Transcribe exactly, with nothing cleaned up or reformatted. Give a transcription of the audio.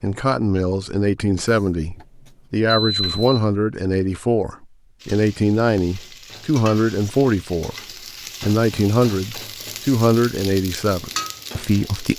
in cotton mills in eighteen seventy. The average was one hundred eighty-four. In eighteen ninety, two hundred forty-four. In nineteen hundred, two hundred eighty-seven. Fee of the